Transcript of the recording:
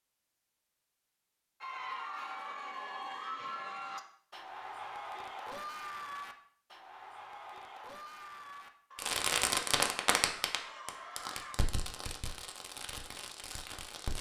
(no speech)